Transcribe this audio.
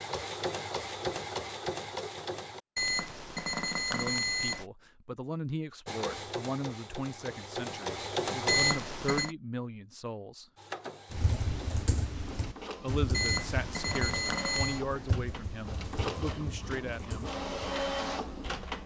millions of people, but the London he explored, the London of the 22nd century, was a London of 30 million souls. Elizabeth sat scarcely 20 yards away from him, looking straight at him.